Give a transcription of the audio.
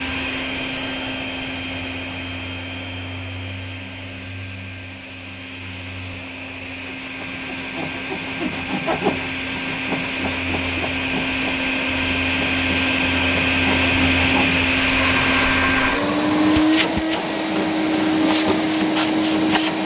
(no speech)